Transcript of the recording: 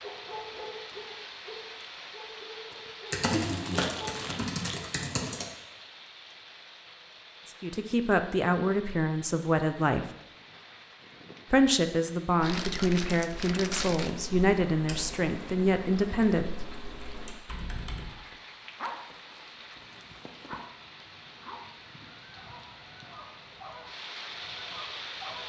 To keep up the outward appearance of wedded life. Friendship is the bond between a pair of kindred souls, united in their strength and yet independent.